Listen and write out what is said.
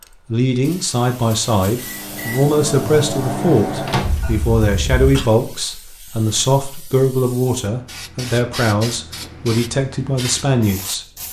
leading side by side, almost abreast of the fort, before their shadowy bulks and the soft gurgle of water at their prows were detected by the Spaniards.